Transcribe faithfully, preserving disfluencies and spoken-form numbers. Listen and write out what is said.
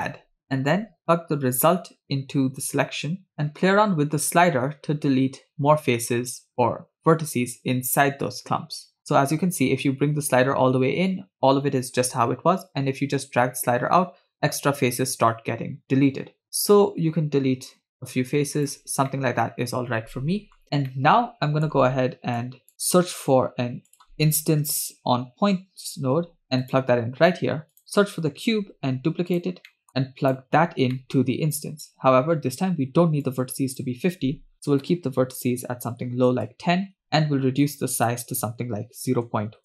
add, and then plug the result into the selection and play around with the slider to delete more faces or vertices inside those clumps. So as you can see, if you bring the slider all the way in, all of it is just how it was. And if you just drag the slider out, extra faces start getting deleted. So you can delete a few faces, something like that is all right for me. And now I'm going to go ahead and search for an instance on points node and plug that in right here. Search for the cube and duplicate it and plug that into the instance. However, this time we don't need the vertices to be fifty. So we'll keep the vertices at something low like ten, and we'll reduce the size to something like zero point